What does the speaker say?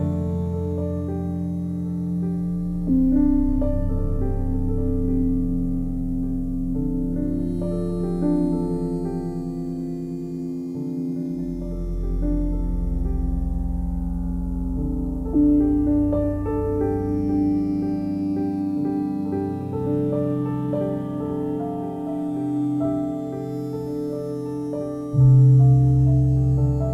(no speech)